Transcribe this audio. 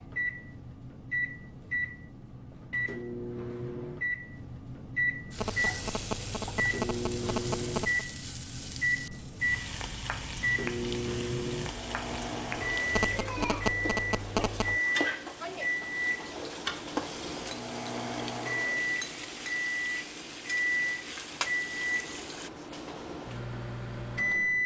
(no speech)